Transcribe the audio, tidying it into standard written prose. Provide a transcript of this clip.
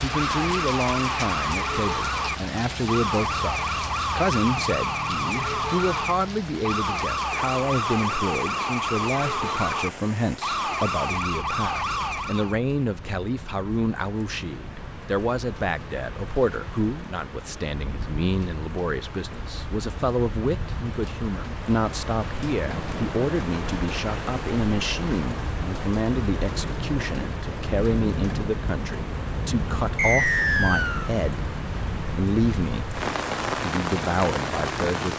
He continued a long time at table, and after we had both supped, "Cousin," said he, "you will hardly be able to guess how I have been employed since your last departure from hence, about a year past." In the reign of Caliph Haroun al Rusheed, there was at Bagdad a porter, who, notwithstanding his mean and laborious business, was a fellow of wit and good humour. Not stop here, he ordered me to be shut up in a machine, and commanded the executioner to carry me into the country, to cut off my head, and leave me to be devoured by birds of